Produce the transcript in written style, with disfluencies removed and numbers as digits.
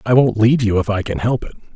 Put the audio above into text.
I won't leave you if I can help it.